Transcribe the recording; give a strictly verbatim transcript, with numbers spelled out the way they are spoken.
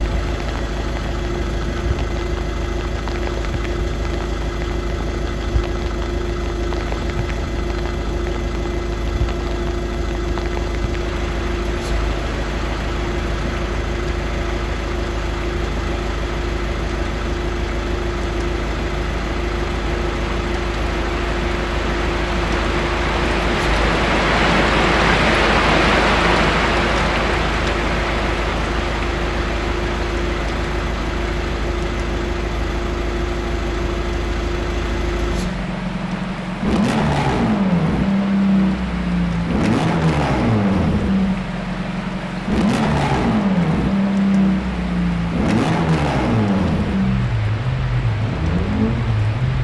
(no speech)